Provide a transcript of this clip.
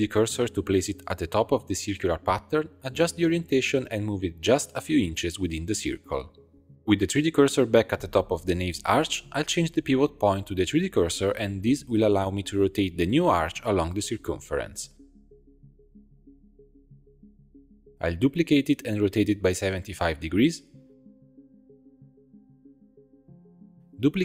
the cursor to place it at the top of the circular pattern, adjust the orientation and move it just a few inches within the circle. With the 3D cursor back at the top of the nave's arch, I'll change the pivot point to the 3D cursor, and this will allow me to rotate the new arch along the circumference. I'll duplicate it and rotate it by 75 degrees.